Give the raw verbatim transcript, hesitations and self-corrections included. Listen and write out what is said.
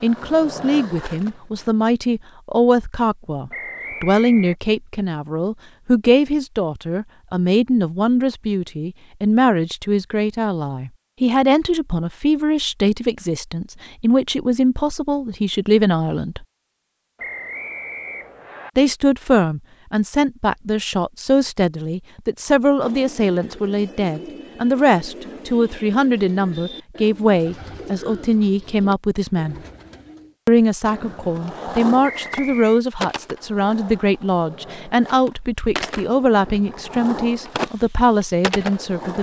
In close league with him was the mighty Owath Kakwa, dwelling near Cape Canaveral, who gave his daughter, a maiden of wondrous beauty, in marriage to his great ally. He had entered upon a feverish state of existence in which it was impossible that he should live in Ireland. They stood firm, and sent back their shot so steadily that several of the assailants were laid dead, and the rest, two or three hundred in number, gave way as Ottigny came up with his men. Bearing a sack of corn, they marched through the rows of huts that surrounded the great lodge, and out betwixt the overlapping extremities of the palisade that encircled the